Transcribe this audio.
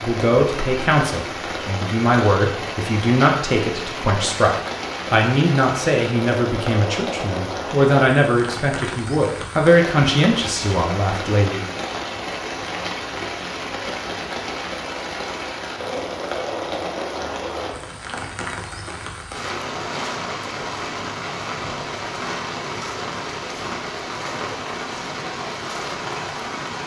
We go to pay counsel, and give you my word, if you do not take it, to quench strife. I need not say he never became a churchman, or that I never expected he would. How very conscientious you are, laughed Lady.